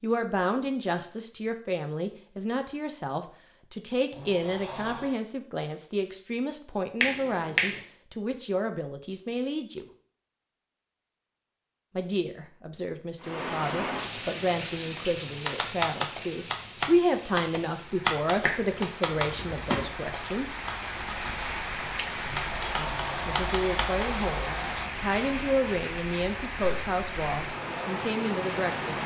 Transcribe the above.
You are bound in justice to your family, if not to yourself, to take in at a comprehensive glance the extremest point in the horizon to which your abilities may lead you. My dear, observed Mr. Micawber, but glancing inquisitively at Traddles too, we have time enough before us for the consideration of those questions. As if he were playing home, tied him to a ring in the empty coach-house wall, and came into the breakfast